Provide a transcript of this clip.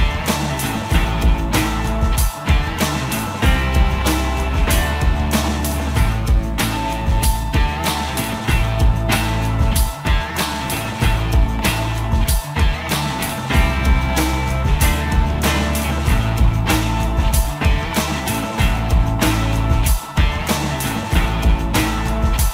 (no speech)